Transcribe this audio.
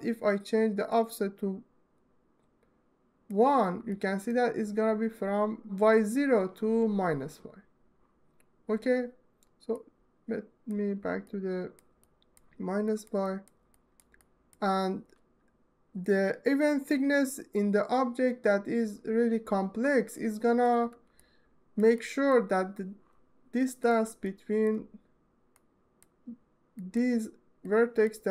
if I change the offset to 1, you can see that it's gonna be from y0 to minus y. Okay, so let me back to the minus y, and the event thickness in the object that is really complex is gonna make sure that the distance between these vertex